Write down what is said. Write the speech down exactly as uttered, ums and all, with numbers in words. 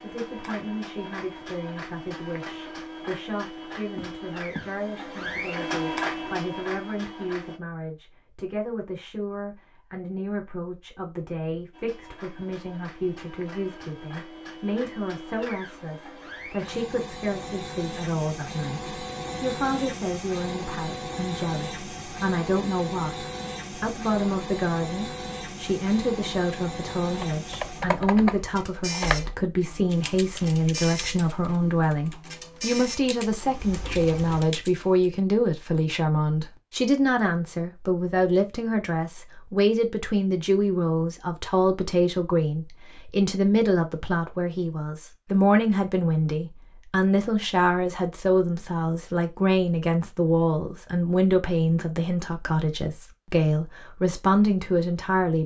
The disappointment she had experienced at his wish the shove given to her girlish sensibilities by his irreverent views of marriage, together with the sure and near approach of the day fixed for committing her future to his keeping, made her so restless that she could scarcely sleep at all that night. "Your father says you are in the park and jealous, and I don't know what." At the bottom of the garden she entered the shelter of the tall hedge, and only the top of her head could be seen hastening in the direction of her own dwelling. "You must eat of a second tree of knowledge before you can do it, Felicia Armand." She did not answer, but without lifting her dress, waded between the dewy rows of tall potato green into the middle of the plot where he was. The morning had been windy, and little showers had sown themselves like grain against the walls and window panes of the Hintock cottages, Gale responding to it entirely